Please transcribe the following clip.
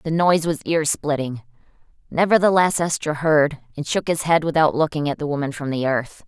The noise was ear-splitting. Nevertheless, Esdra heard and shook his head without looking at the woman from the earth.